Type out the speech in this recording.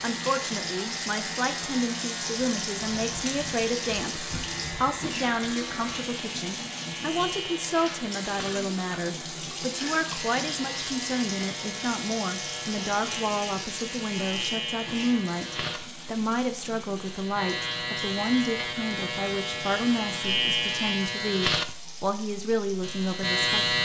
Unfortunately, my slight tendencies to rheumatism makes me afraid of damp. I'll sit down in your comfortable kitchen. I want to consult him about a little matter, but you are quite as much concerned in it, if not more, and the dark wall opposite the window shuts out the moonlight that might have struggled with the light of the one dip candle by which Bartle Massey is pretending to read, while he is really looking over his